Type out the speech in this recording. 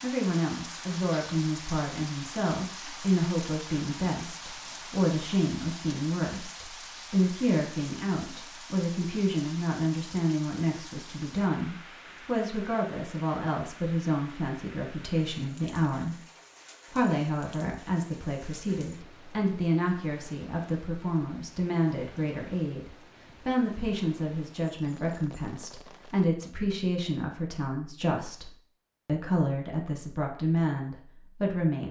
everyone else absorbed in his part and himself, in the hope of being best, or the shame of being worst, in the fear of being out, or the confusion of not understanding what next was to be done, was regardless of all else but his own fancied reputation of the hour. Parley, however, as the play proceeded, and the inaccuracy of the performers demanded greater aid, found the patience of his judgment recompensed, and its appreciation of her talents just. It colored at this abrupt demand, but remained